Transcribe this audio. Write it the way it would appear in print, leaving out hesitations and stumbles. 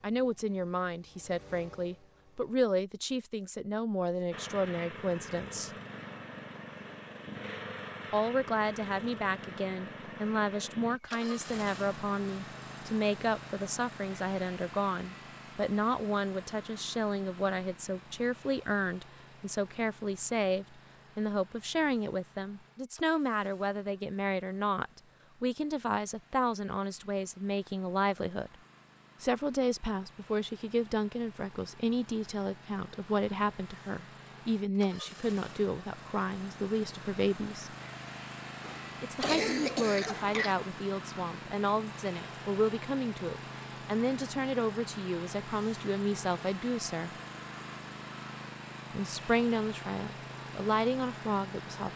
"I know what's in your mind," he said frankly, "but really the Chief thinks it no more than an extraordinary coincidence." All were glad to have me back again, and lavished more kindness than ever upon me, to make up for the sufferings I had undergone, but not one would touch a shilling of what I had so cheerfully earned and so carefully saved, in the hope of sharing it with them. "It's no matter whether they get married or not. We can devise 1,000 honest ways of making a livelihood." Several days passed before she could give Duncan and Freckles any detailed account of what had happened to her. Even then she could not do it without crying as the least of her babies. "It's the height of your glory to fight it out with the old swamp and all that's in it, or we'll be coming to it, and then to turn it over to you as I promised you and meself I'd do, sir," and sprang down the trail, alighting on a frog that was hopping